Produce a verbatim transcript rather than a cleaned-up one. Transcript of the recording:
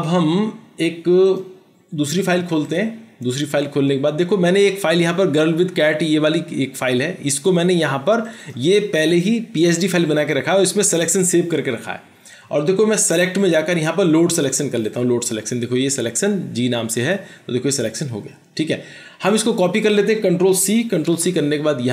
अब हम एक दूसरी फाइल खोलते हैं। दूसरी फाइल खोलने के बाद देखो मैंने एक फाइल यहाँ पर गर्ल विद कैट ये वाली एक फाइल है, इसको मैंने यहाँ पर ये पहले ही पीएचडी फाइल बना के रखा है और इसमें सिलेक्शन सेव करके रखा है। और देखो मैं सेलेक्ट में जाकर यहाँ पर लोड सिलेक्शन कर लेता हूँ। लोड सिलेक्शन देखो ये सिलेक्शन जी नाम से है, तो देखो ये सिलेक्शन हो गया। ठीक है, हम इसको कॉपी कर लेते हैं, कंट्रोल सी कंट्रोल सी करने के बाद